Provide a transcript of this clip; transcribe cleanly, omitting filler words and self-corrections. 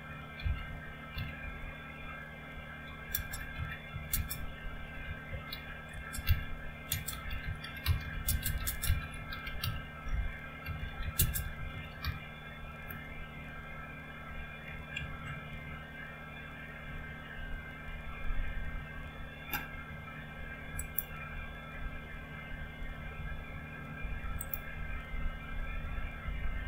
(no speech)